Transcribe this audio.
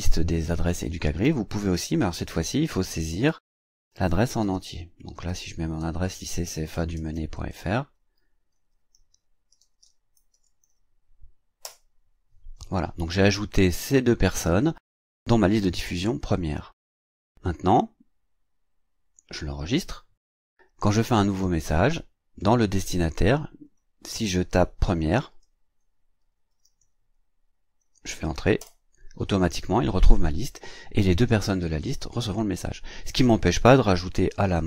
liste des adresses EducaGrid, vous pouvez aussi, mais alors cette fois-ci, il faut saisir l'adresse en entier. Donc là, si je mets mon adresse lycée-cfa-du-Menez.fr, voilà, donc j'ai ajouté ces 2 personnes dans ma liste de diffusion première. Maintenant, je l'enregistre. Quand je fais un nouveau message, dans le destinataire, si je tape première, je fais entrer, automatiquement il retrouve ma liste, et les 2 personnes de la liste recevront le message. Ce qui m'empêche pas de rajouter à la main